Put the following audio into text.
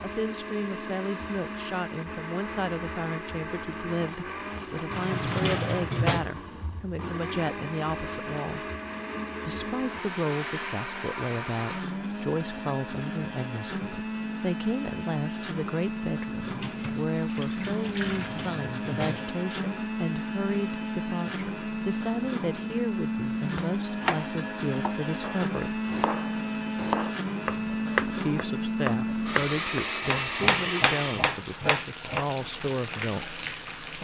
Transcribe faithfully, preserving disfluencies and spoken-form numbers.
A thin stream of Sally's milk shot in from one side of the firing chamber to blend with a fine spray of egg batter coming from a jet in the opposite wall. Despite the rolls of dust that lay about, Joyce crawled under and whispered. They came at last to the great bedroom, where were so many signs of agitation and hurried departure, deciding that here would be the most likely field for discovery. Chiefs of Staff started to expend two hundred gallons of the precious small store of milk.